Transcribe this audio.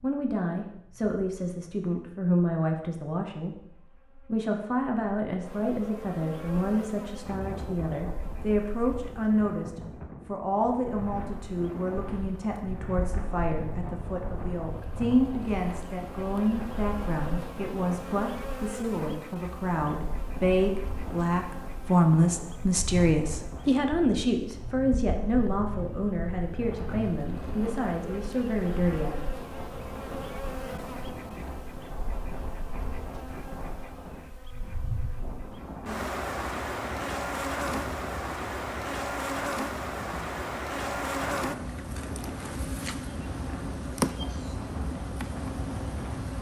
When we die, so at least says the student for whom my wife does the washing, we shall fly about as light as a feather from one such a star to the other. They approached unnoticed, for all the multitude were looking intently towards the fire at the foot of the oak. Seen against that glowing background, it was but the silhouette of a crowd, vague, black, formless, mysterious. He had on the shoes, for as yet no lawful owner had appeared to claim them, and besides, he was so very dirty at it.